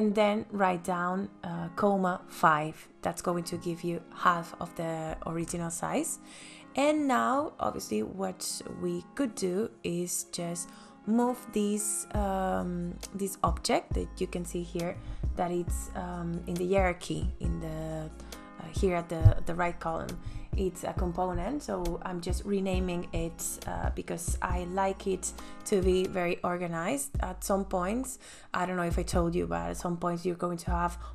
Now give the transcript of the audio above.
And then write down 0.5. That's going to give you half of the original size. And now, obviously, what we could do is just move this object that you can see here, that it's in the hierarchy, in the here at the right column. It's a component, so I'm just renaming it because I like it to be very organized. At some points, I don't know if I told you, but at some points you're going to have